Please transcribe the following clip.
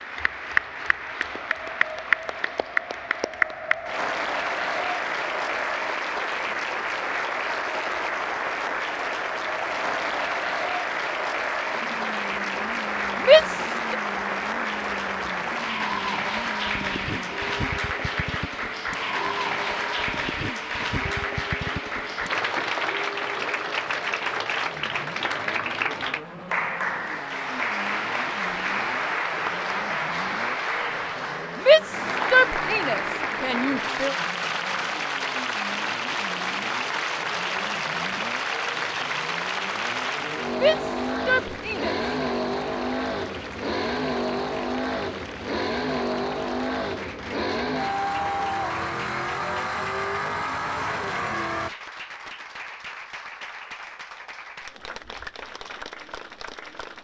Miss Mr. Penis, can you fill? Mr. Penis,